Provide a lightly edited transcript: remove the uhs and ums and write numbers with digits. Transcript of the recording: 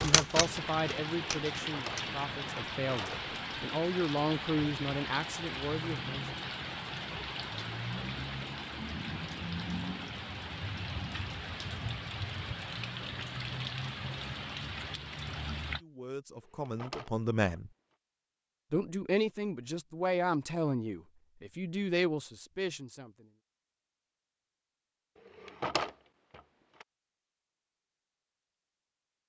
You have falsified every prediction by prophets of failure, and all your long cruise not an accident worthy of mention. Words of comment upon the man. Don't do anything but just the way I'm telling you. If you do, they will suspicion something.